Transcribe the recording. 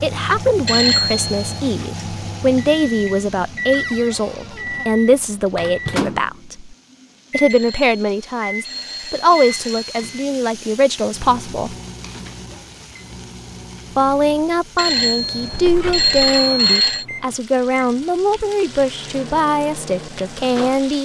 It happened one Christmas Eve when Davy was about 8 years old, and this is the way it came about. It had been repaired many times, but always to look as nearly like the original as possible. Falling up on Yankee Doodle Dandy, as we go round the mulberry bush to buy a stick of candy.